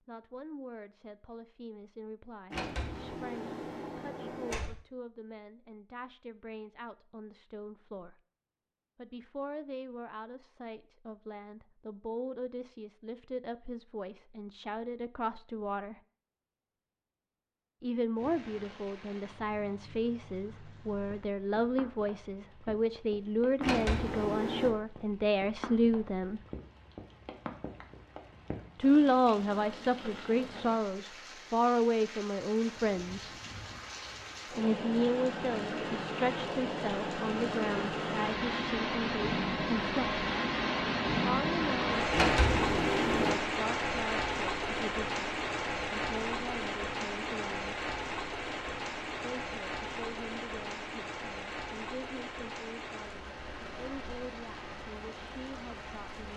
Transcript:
Not one word said Polyphemus in reply. He sprang up, touched hold of 2 of the men, and dashed their brains out on the stone floor. But before they were out of sight of land, the bold Odysseus lifted up his voice and shouted across the water. Even more beautiful than the sirens' faces were their lovely voices, by which they lured men to go on shore and there slew them. Too long have I suffered great sorrows, far away from my own friends. When his meal was done, he stretched himself on the ground beside his sheep and goats and slept. On the morrow, dark clouds hid the distance, until his mother turned to land. Later, to show him the way to his home, and give him some old gardens, and old racks in which he had taught him